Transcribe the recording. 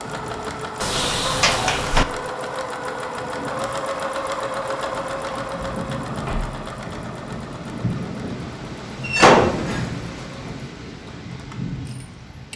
(no speech)